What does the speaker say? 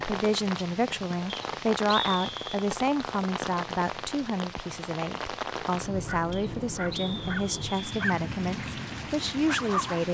provisions and victualling, they draw out of the same common stock about 200 pieces of eight, also a salary for the surgeon and his chest of medicaments, which usually is rated